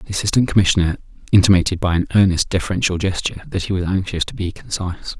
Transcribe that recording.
The Assistant Commissioner intimated by an earnest deferential gesture that he was anxious to be concise.